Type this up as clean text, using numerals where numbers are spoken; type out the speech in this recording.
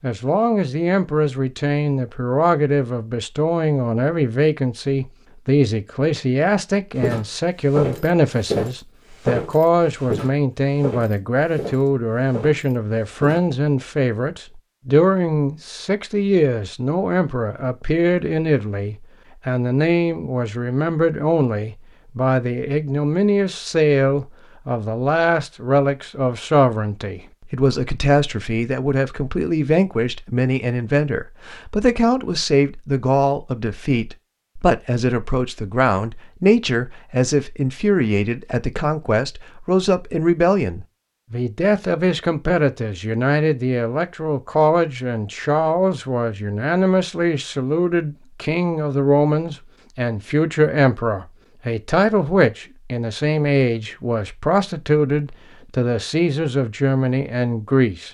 As long as the emperors retain the prerogative of bestowing on every vacancy these ecclesiastic and secular benefices, their cause was maintained by the gratitude or ambition of their friends and favorites. During 60 years no emperor appeared in Italy, and the name was remembered only by the ignominious sale of the last relics of sovereignty. It was a catastrophe that would have completely vanquished many an inventor, but the Count was saved the gall of defeat. But as it approached the ground, nature, as if infuriated at the conquest, rose up in rebellion. The death of his competitors united the Electoral College, and Charles was unanimously saluted King of the Romans and future Emperor, a title which, in the same age, was prostituted to the Caesars of Germany and Greece.